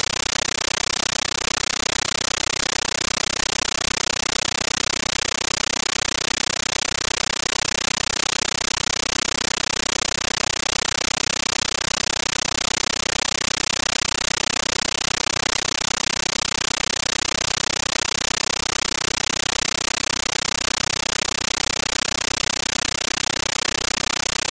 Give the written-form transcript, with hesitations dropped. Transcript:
(no speech)